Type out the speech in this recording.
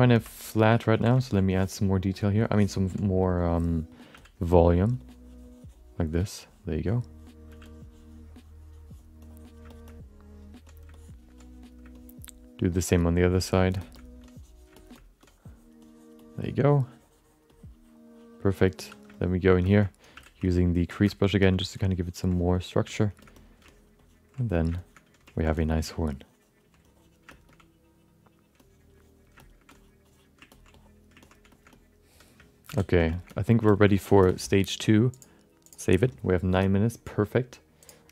Kind of flat right now, so let me add some more detail here. I mean, some more volume, like this. There you go. Do the same on the other side. There you go. Perfect. Then we go in here using the crease brush again, just to kind of give it some more structure. And then we have a nice horn. Okay, I think we're ready for stage 2. Save it. We have 9 minutes. Perfect.